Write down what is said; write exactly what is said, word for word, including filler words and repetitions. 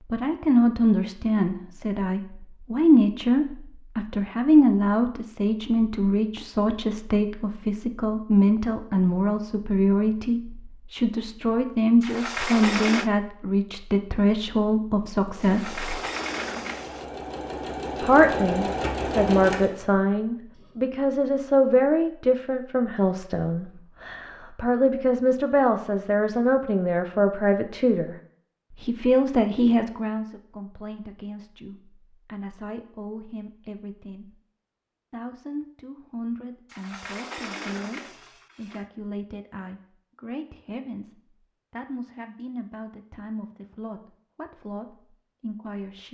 "But I cannot understand," said I, "why nature, after having allowed the Sagemen to reach such a state of physical, mental, and moral superiority, should destroy them just when they had reached the threshold of success." "Partly," said Margaret, sighing, "because it is so very different from Helstone. Partly because Mister Bell says there is an opening there for a private tutor. He feels that he has grounds of complaint against you, and as I owe him everything." Thousand two hundred and thirty years? Ejaculated I. "Great heavens! That must have been about the time of the flood." "What flood?" inquired she.